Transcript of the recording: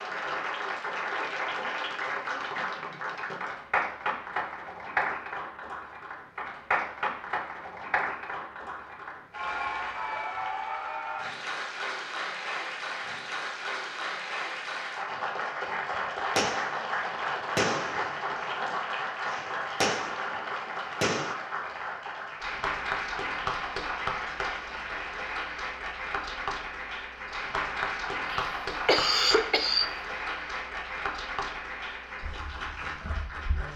(no speech)